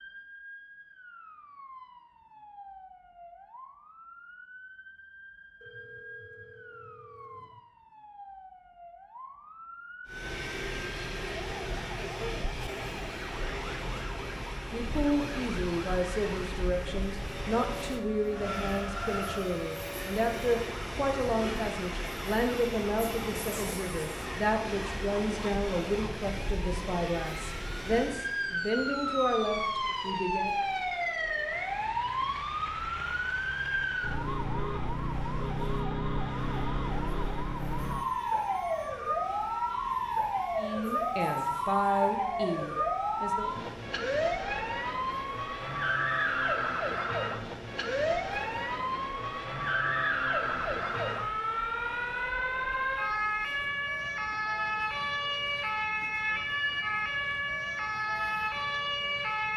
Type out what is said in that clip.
Be pulled easily by Silver's directions, not to weary the hands prematurely, and after quite a long passage, landed at the mouth of the second river, that which runs down a woody cleft of the spyglass. Thence, bending to our left, we began. E and 5E. Is the